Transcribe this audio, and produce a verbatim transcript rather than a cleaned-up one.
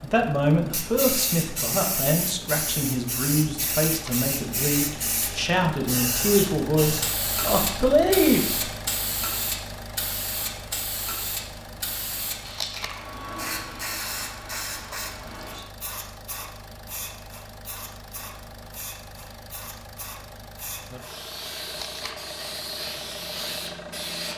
At that moment, the first Smith got up and, scratching his bruised face to make it bleed, shouted in a tearful voice, "God, please!"